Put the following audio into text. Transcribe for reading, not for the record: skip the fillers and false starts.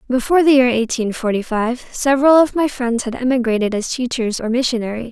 Before the year 1845, several of my friends had emigrated as teachers or missionary.